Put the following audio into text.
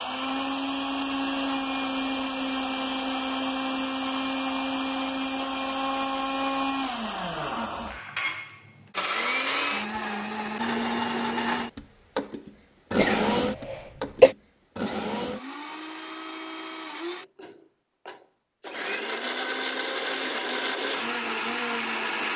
(no speech)